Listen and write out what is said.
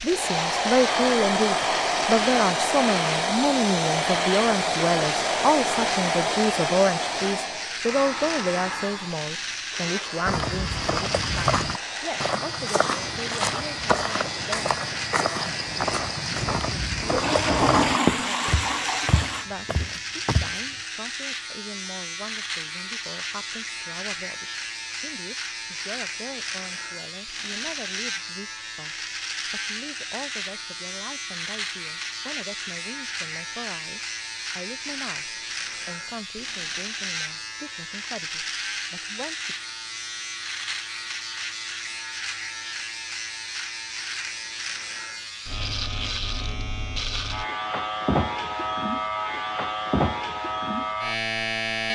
This seems very cool indeed, but there are so many millions of the orange dwellers, all sucking the juice of orange trees, that although they are so small, and each one brings a little time. Yes, altogether, they will be but this time, something even more wonderful than before happens to our bodies. Indeed, if you are a very orange dweller, you never leave this spot, but live all the rest of your life and die here. When I get my wings and my 4 eyes, I leave my mouth, and can't eat or drink anymore. This was incredible. But when